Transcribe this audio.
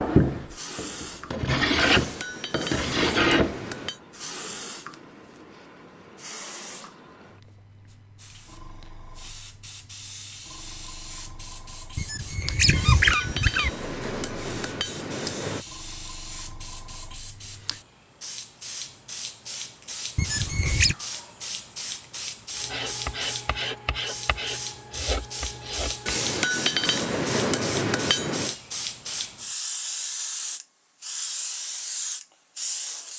(no speech)